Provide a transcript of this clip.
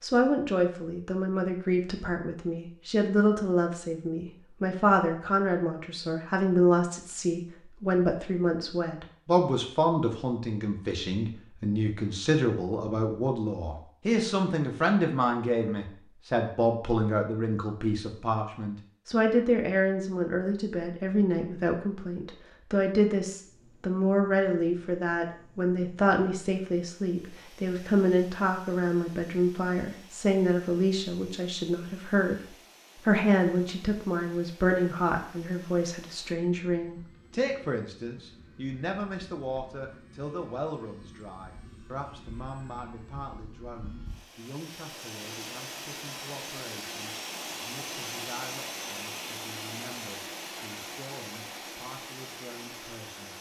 So I went joyfully, though my mother grieved to part with me. She had little to love save me. My father, Conrad Montresor, having been lost at sea when but 3 months wed. Bob was fond of hunting and fishing, and knew considerable about wood law. "Here's something a friend of mine gave me," said Bob, pulling out the wrinkled piece of parchment. So I did their errands and went early to bed every night without complaint, though I did this the more readily for that, when they thought me safely asleep, they would come in and talk around my bedroom fire, saying that of Alicia which I should not have heard. Her hand, when she took mine, was burning hot, and her voice had a strange ring. "Take, for instance, you never miss the water till the well runs dry." Perhaps the man might be partly drowned. The young castaway began to put into operation much of the direction as he remembered. He was going partially drowned person.